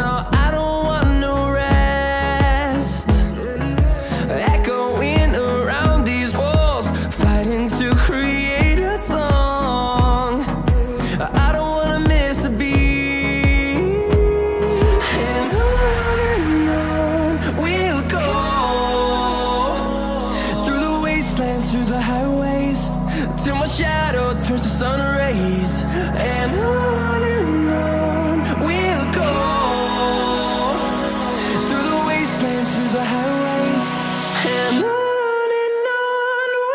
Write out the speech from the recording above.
I don't want no rest, echoing around these walls, fighting to create a song. I don't wanna miss a beat, and on we'll go, through the wastelands, through the highways, till my shadow turns to sun rays. And on we'll go, through the wastelands, through the highways, and on.